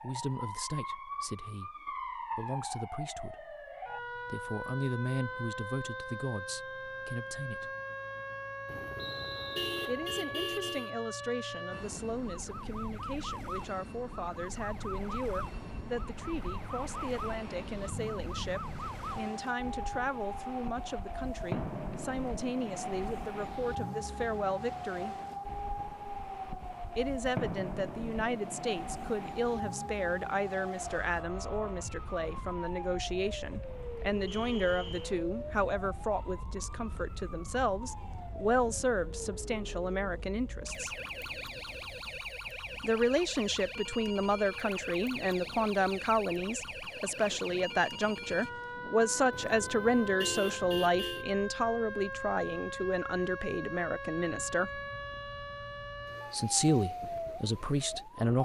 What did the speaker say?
"Wisdom of the state," said he, "belongs to the priesthood. Therefore only the man who is devoted to the gods can obtain it." It is an interesting illustration of the slowness of communication which our forefathers had to endure that the treaty crossed the Atlantic in a sailing ship in time to travel through much of the country simultaneously with the report of this farewell victory. It is evident that the United States could ill have spared either Mr. Adams or Mr. Clay from the negotiation, and the joinder of the two, however fraught with discomfort to themselves, well served substantial American interests. The relationship between the mother country and the quondam colonies, especially at that juncture, was such as to render social life intolerably trying to an underpaid American minister. Sincerely, as a priest and an